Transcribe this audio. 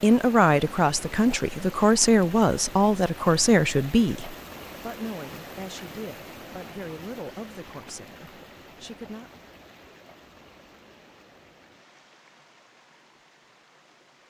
In a ride across the country, the Corsair was all that a Corsair should be. But knowing, as she did, but very little of the Corsair, she could not